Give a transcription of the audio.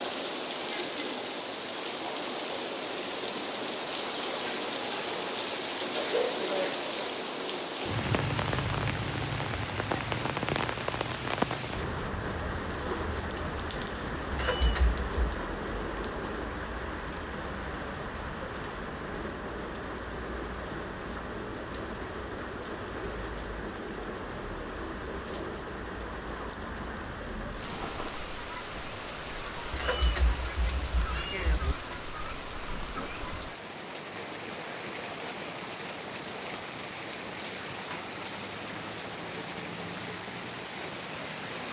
(no speech)